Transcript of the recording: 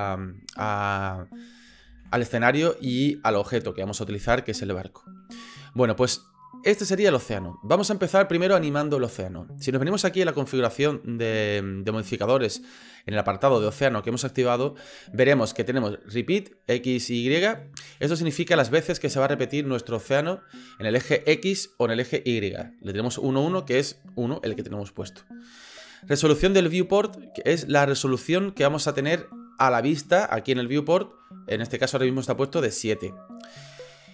escenario y al objeto que vamos a utilizar, que es el barco. Bueno, pues este sería el océano. Vamos a empezar primero animando el océano. Si nos venimos aquí a la configuración de modificadores, en el apartado de océano que hemos activado, veremos que tenemos repeat, X y Y. Esto significa las veces que se va a repetir nuestro océano en el eje X o en el eje Y. Le tenemos 1, 1, que es 1 el que tenemos puesto. Resolución del viewport, que es la resolución que vamos a tener a la vista aquí en el viewport. En este caso ahora mismo está puesto de 7.